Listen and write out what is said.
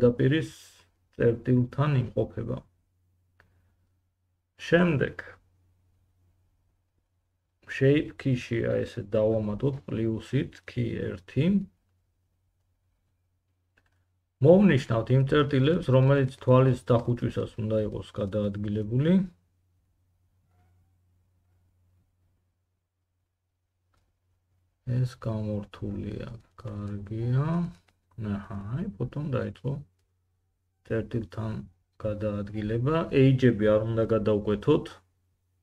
ზედაპირის წერტილთან იმყოფება. შემდეგ shape key-ში ესე დავამატოთ პლუსით key1. მოვნიშნავთ იმ წერტილებს, რომელიც თვალის დახუჭვისას უნდა იყოს გადაადგილებული. ეს გამორთულია, კარგია. აი, potom დაიწყო წერტილთან გადაადგილება. Edge-ები არ უნდა გადავკვეთოთ.